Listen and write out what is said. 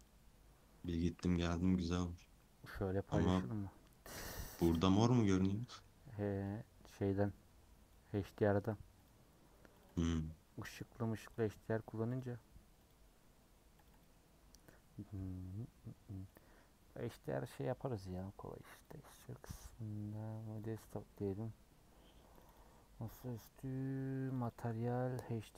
Bir gittim geldim, güzel olmuş. Şöyle Ama paylaşalım mı? burada mor mu görünüyor? Şeyden HDR'dan ışıklı HDR kullanınca HDR şey yaparız ya, kolay işte. Desktop diyelim. Masaüstü materyal HD